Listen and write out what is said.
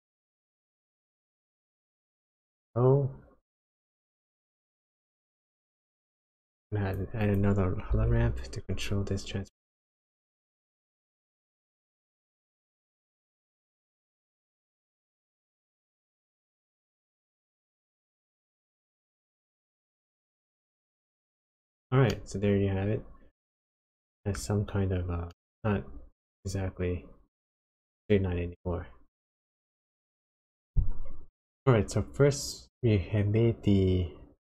Oh, I had another holo ramp to control this transport. Alright, so there you have it. That's some kind of not exactly straight line anymore. Alright, so first we have made the